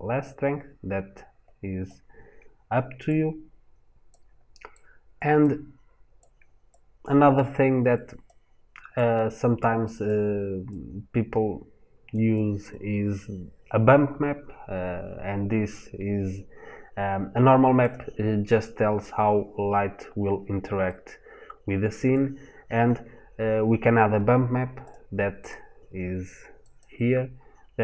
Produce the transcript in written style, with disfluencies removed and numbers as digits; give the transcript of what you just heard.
less strength, that is up to you. And another thing that sometimes people use is a bump map, and this is a normal map. It just tells how light will interact with the scene, and we can add a bump map that is here.